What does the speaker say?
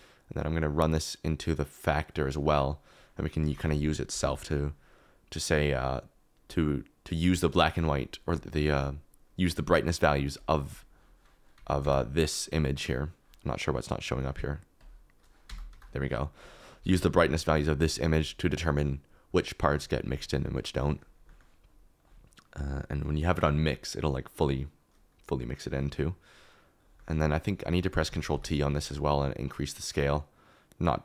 And then I'm going to run this into the factor as well. And we can kind of use itself to say, to use the black and white, or use the brightness values of this image here. I'm not sure why it's not showing up here. There we go. Use the brightness values of this image to determine which parts get mixed in and which don't. And when you have it on mix, it'll like fully mix it in too. And then I think I need to press Control T on this as well and increase the scale. Not